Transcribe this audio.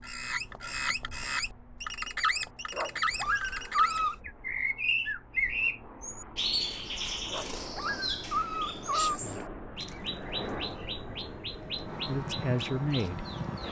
With Azure Maid.